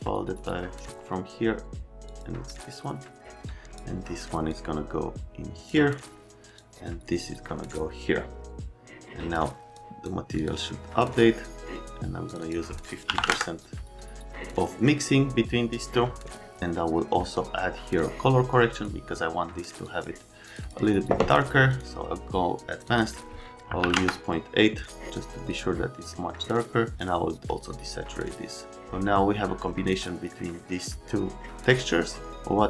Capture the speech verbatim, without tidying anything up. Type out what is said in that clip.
follow the direction from here, and it's this one, and this one is gonna go in here, and this is gonna go here. And now the material should update, and I'm gonna use a fifty percent of mixing between these two. And I will also add here a color correction because I want this to have it a little bit darker. So I'll go advanced, I will use zero point eight just to be sure that it's much darker, and I will also desaturate this. So now we have a combination between these two textures. What